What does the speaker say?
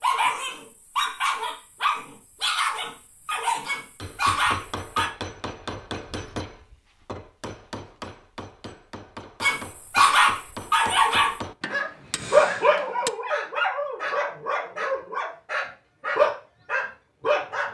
(no speech)